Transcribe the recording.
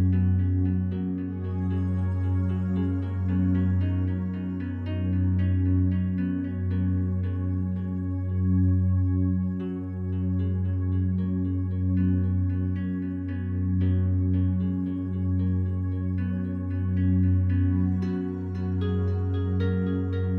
(no speech)